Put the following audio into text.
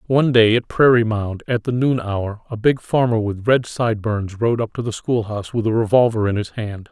One day at Prairie Mound, at the noon hour, a big farmer with red sideburns rode up to the schoolhouse with a revolver in his hand.